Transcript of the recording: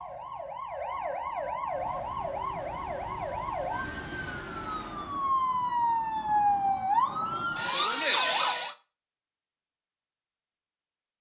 (no speech)